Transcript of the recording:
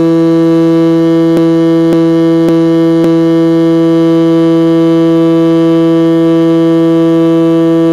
(no speech)